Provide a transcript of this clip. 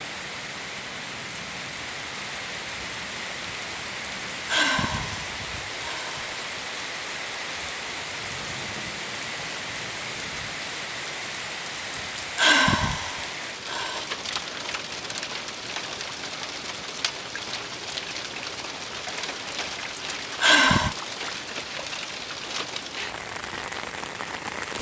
(no speech)